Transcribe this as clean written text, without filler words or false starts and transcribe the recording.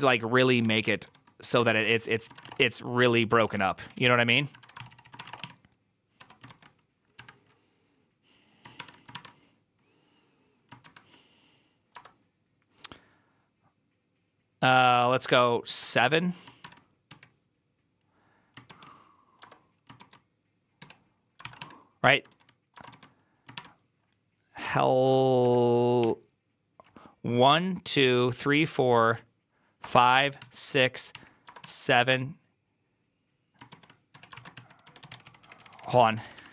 like really make it so that it's really broken up. You know what I mean? Let's go 7. Right? Hell 1, 2, 3, 4, 5, 6, 7. Hold on.